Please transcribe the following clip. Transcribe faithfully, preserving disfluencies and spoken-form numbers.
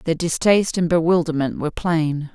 The distaste and bewilderment were plain.